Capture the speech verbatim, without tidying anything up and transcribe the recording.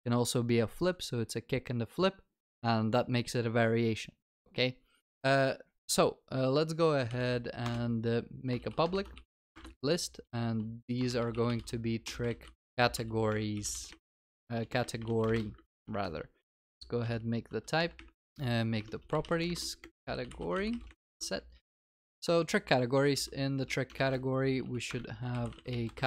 can also be a flip, so it's a kick and a flip, and that makes it a variation. Okay, uh, so uh, let's go ahead and uh, make a public list, and these are going to be trick categories, uh, category rather. Let's go ahead and make the type, and uh, make the properties category set. So trick categories, in the trick category we should have a